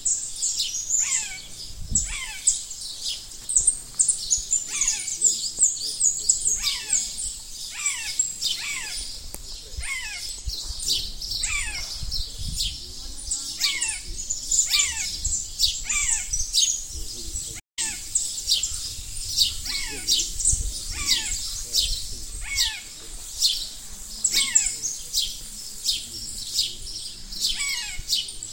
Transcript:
(no speech)